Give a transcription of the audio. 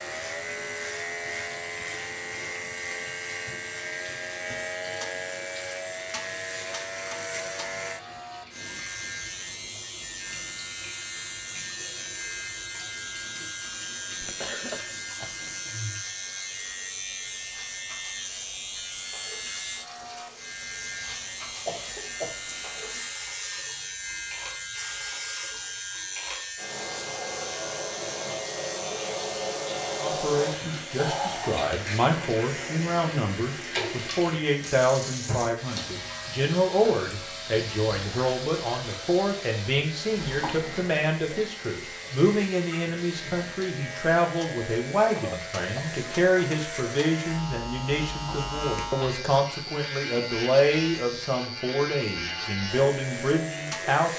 Operations just described, my force, in round numbers, was 48,500. General Ord had joined Hurlbut on the 4th, and being senior, took command of his troops. Moving in the enemy's country, he traveled with a wagon train to carry his provisions and munitions of war. There was consequently a delay of some 4 days in building bridges out